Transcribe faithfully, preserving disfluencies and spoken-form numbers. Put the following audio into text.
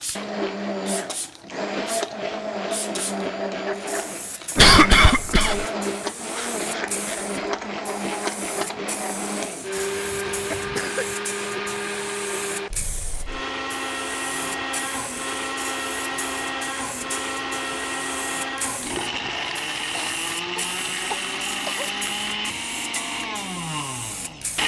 (no speech)